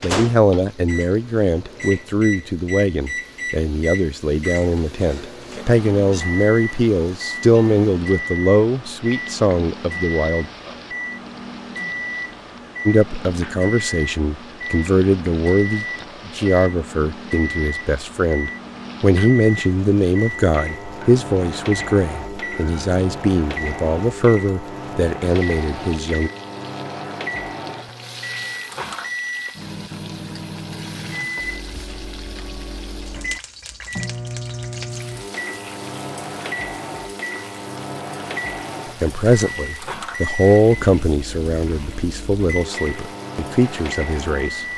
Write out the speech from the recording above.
Lady Helena and Mary Grant withdrew to the wagon, and the others lay down in the tent. Paganel's merry peals still mingled with the low, sweet song of the wild. The wind-up of the conversation converted the worthy geographer into his best friend. When he mentioned the name of God, his voice was grave, and his eyes beamed with all the fervor that animated his young. And presently, the whole company surrounded the peaceful little sleeper. The features of his race